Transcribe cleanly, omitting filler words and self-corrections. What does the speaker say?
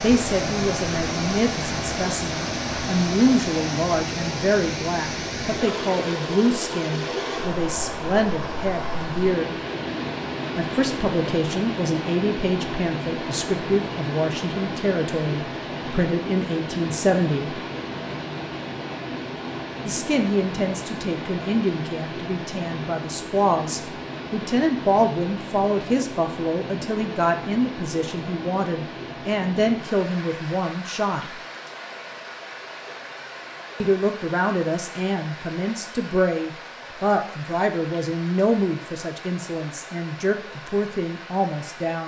They said he was a magnificent specimen, unusually large and very black, what they call a blueskin, with a splendid head and beard. My first publication was an 80-page pamphlet descriptive of Washington Territory, printed in 1870. The skin he intends to take to an Indian camp to be tanned by the squaws. Lieutenant Baldwin followed his buffalo until he got in the position he wanted, and then killed him with one shot. Peter looked around at us and commenced to bray, but the driver was in no mood for such insolence and jerked the poor thing almost down.